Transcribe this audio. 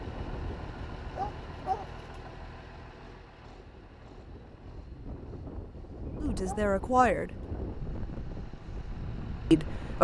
Is there acquired?